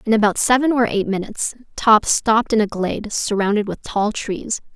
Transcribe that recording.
In about 7 or 8 minutes, Top stopped in a glade surrounded with tall trees.